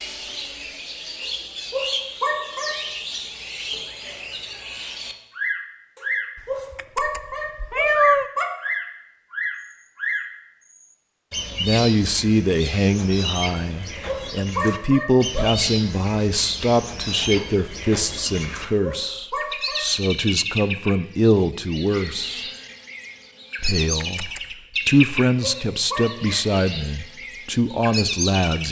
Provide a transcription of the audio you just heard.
Now you see they hang me high, and the people passing by stop to shake their fists and curse. So 'tis come from ill to worse. Pale, two friends kept step beside me, two honest lads